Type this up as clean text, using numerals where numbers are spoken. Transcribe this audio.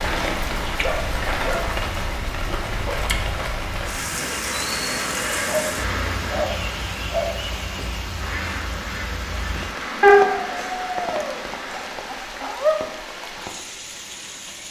(no speech)